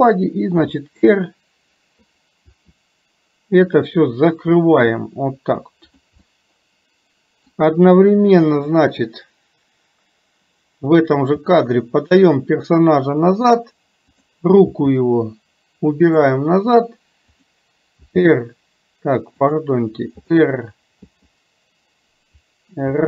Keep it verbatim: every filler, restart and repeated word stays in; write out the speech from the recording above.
распаде. И значит R. Это все закрываем вот так вот. Одновременно, значит, в этом же кадре подаем персонажа назад. Руку его убираем назад. R. Так, пардоньте. R. R.